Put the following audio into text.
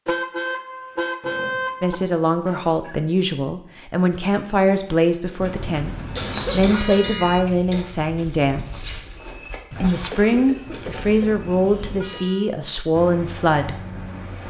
a longer halt than usual, and when campfires blazed before the tents, men played the violin and sang and danced. In the spring, the Fraser rolled to the sea a swollen flood.